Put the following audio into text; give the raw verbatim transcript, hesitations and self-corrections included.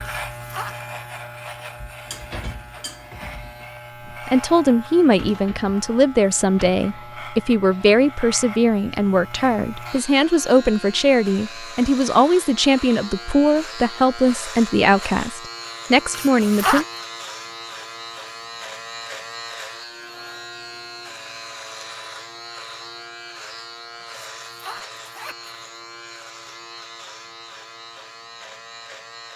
and told him he might even come to live there someday, if he were very persevering and worked hard. His hand was open for charity, and he was always the champion of the poor, the helpless, and the outcast. Next morning, the prince